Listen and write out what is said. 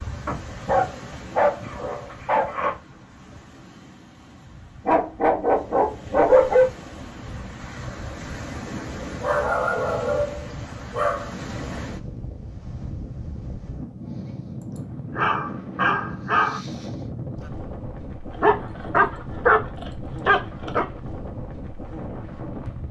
(no speech)